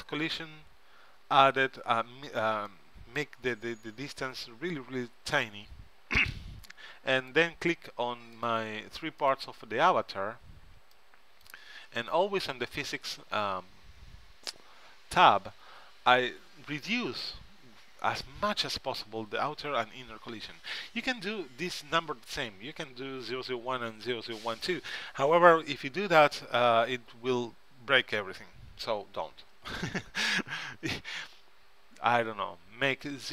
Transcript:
collision added make the distance really tiny. And then click on my 3 parts of the avatar, and always on the physics tab I reduce as much as possible the outer and inner collision. You can do this number the same, you can do 001 and 0012. However, if you do that, it will break everything, so don't. I don't know, make